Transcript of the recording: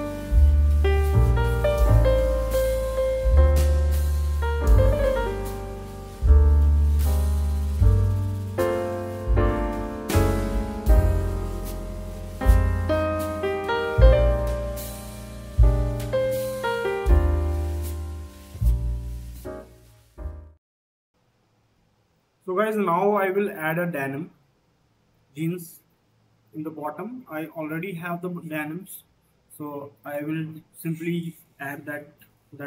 So guys, now I will add a denim jeans in the bottom. I already have the denims, so I will simply add that